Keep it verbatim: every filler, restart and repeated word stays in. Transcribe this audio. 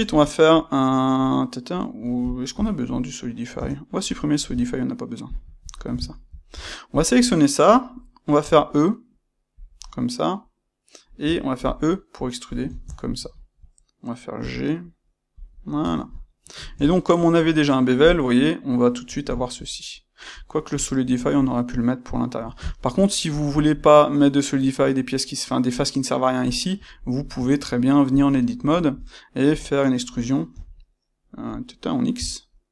on va faire un tata, ou est-ce qu'on a besoin du Solidify? On va supprimer le Solidify, on n'a pas besoin. Comme ça. On va sélectionner ça, on va faire E, comme ça, et on va faire E pour extruder, comme ça. On va faire G, voilà. Et donc, comme on avait déjà un bevel, vous voyez, on va tout de suite avoir ceci. Quoique le Solidify, on aurait pu le mettre pour l'intérieur. Par contre, si vous voulez pas mettre de Solidify des pièces qui se, enfin, des faces qui ne servent à rien ici, vous pouvez très bien venir en Edit Mode et faire une extrusion, euh, en X,